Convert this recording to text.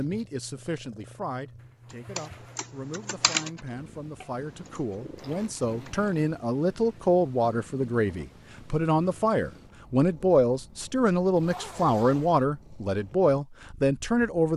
The meat is sufficiently fried, take it up, remove the frying pan from the fire to cool. When so, turn in a little cold water for the gravy. Put it on the fire. When it boils, stir in a little mixed flour and water, let it boil, then turn it over